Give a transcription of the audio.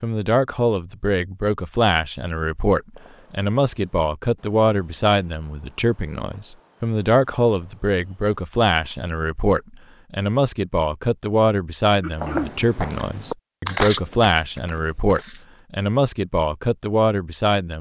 From the dark hull of the brig broke a flash and a report, and a musket ball cut the water beside them with a chirping noise. From the dark hull of the brig broke a flash and a report, and a musket ball cut the water beside them with a chirping noise. Broke a flash and a report, and a musket ball cut the water beside them